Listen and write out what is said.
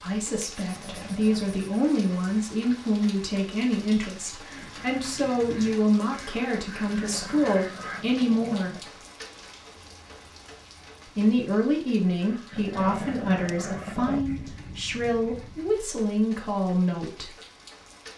I suspect these are the only ones in whom you take any interest, and so you will not care to come to school any more. In the early evening, he often utters a fine, shrill, whistling call note.